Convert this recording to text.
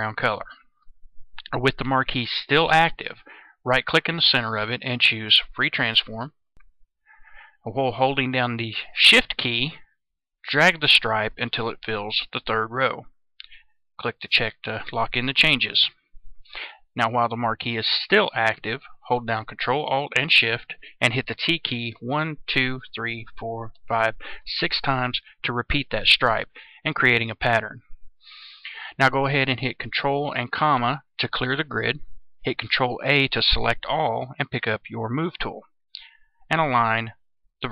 color. With the marquee still active, right-click in the center of it and choose Free Transform. While holding down the Shift key, drag the stripe until it fills the third row. Click the check to lock in the changes. Now while the marquee is still active, hold down Control, Alt, and Shift and hit the T key 1, 2, 3, 4, 5, 6 times to repeat that stripe and creating a pattern. Now go ahead and hit Control and comma to clear the grid. Hit Control A to select all and pick up your Move tool and align